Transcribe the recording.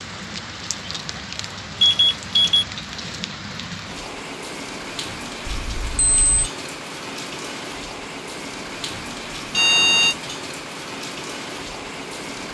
(no speech)